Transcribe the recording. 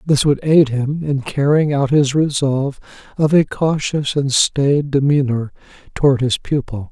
This would aid him in carrying out his resolve of a cautious and staid demeanor toward his pupil.